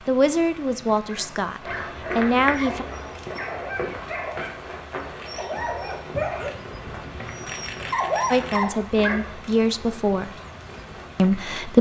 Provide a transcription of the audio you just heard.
The wizard was Walter Scott, and now he boyfriends had been years before. The